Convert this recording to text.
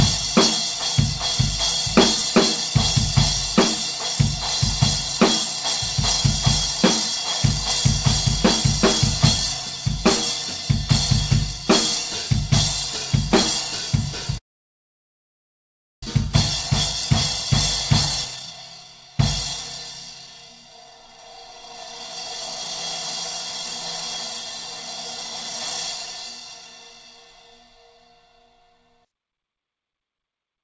(no speech)